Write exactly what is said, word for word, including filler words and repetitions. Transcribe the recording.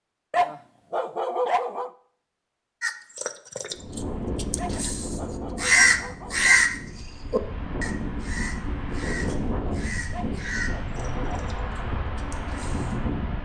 (no speech)